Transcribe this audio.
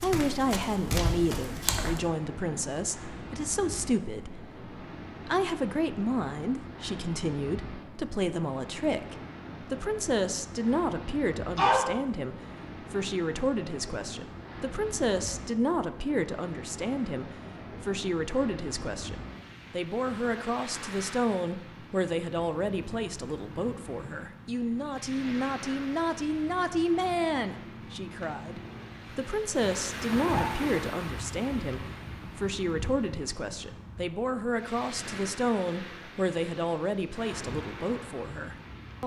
I wish I hadn't one either, rejoined the princess. It is so stupid. I have a great mind, she continued, to play them all a trick. The princess did not appear to understand him, for she retorted his question. They bore her across to the stone, where they had already placed a little boat for her. You naughty, naughty, naughty, naughty man, she cried. The princess did not appear to understand him, for she retorted his question. They bore her across to the stone, where they had already placed a little boat for her.